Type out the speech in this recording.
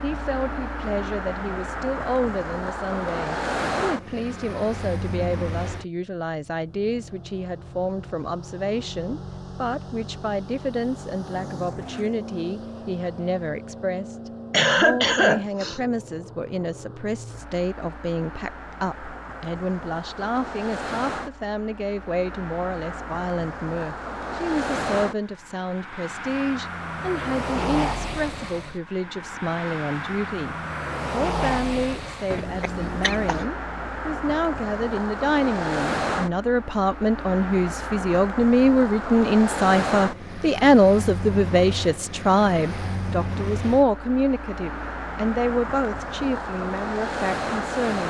He felt with pleasure that he was still older than the Sangye. It pleased him also to be able thus to utilize ideas which he had formed from observation, but which by diffidence and lack of opportunity he had never expressed. All Clayhanger premises were in a suppressed state of being packed up. Edwin blushed, laughing, as half the family gave way to more or less violent mirth. She was a servant of sound prestige, and had the inexpressible privilege of smiling on duty. The whole family, save absent Marion, was now gathered in the dining room, another apartment on whose physiognomy were written in cipher the annals of the vivacious tribe. The doctor was more communicative, and they were both cheerfully matter-of-fact concerning